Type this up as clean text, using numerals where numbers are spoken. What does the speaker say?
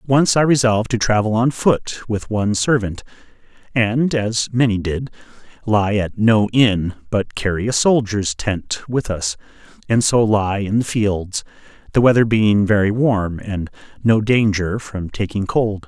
Once I resolved to travel on foot with one servant, and, as many did, lie at no inn, but carry a soldier's tent with us, and so lie in the fields, the weather being very warm, and no danger from taking cold.